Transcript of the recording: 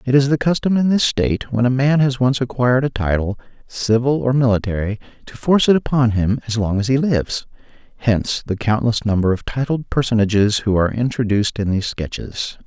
It is the custom in this state, when a man has once acquired a title, civil or military, to force it upon him as long as he lives. Hence the countless number of titled personages who are introduced in these sketches.